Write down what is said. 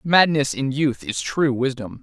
Madness in youth is true wisdom.